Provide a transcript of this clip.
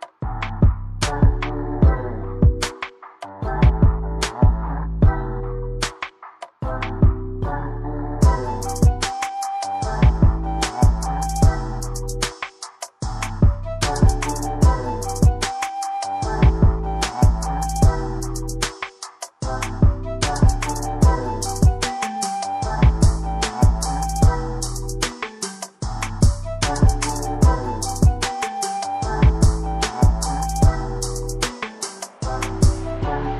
(no speech)